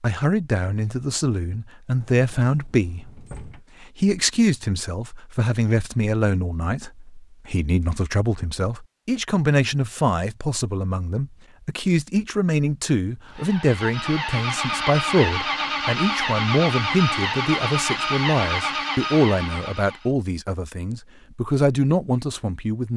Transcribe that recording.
I hurried down into the saloon and there found B. He excused himself for having left me alone all night. He need not have troubled himself. Each combination of 5 possible among them accused each remaining 2 of endeavouring to obtain seats by fraud, and each one more than hinted that the other 6 were liars. All I know about all these other things, because I do not want to swamp you with